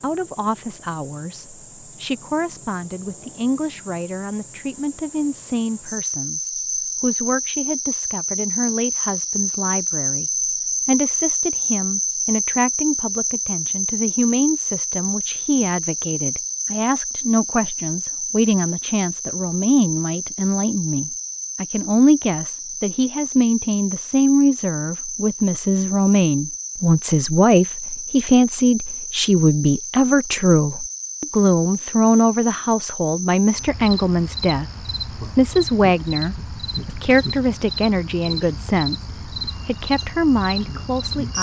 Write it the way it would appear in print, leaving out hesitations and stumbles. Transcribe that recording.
Out of office hours she corresponded with the English writer on the treatment of insane persons, whose work she had discovered in her late husband's library, and assisted him in attracting public attention to the humane system which he advocated. I asked no questions, waiting on the chance that Romayne might enlighten me. I can only guess that he has maintained the same reserve with Mrs. Romayne. Once his wife, he fancied she would be ever true. The gloom thrown over the household by Mr. Engelman's death, Mrs. Wagner, with characteristic energy and good sense, had kept her mind closely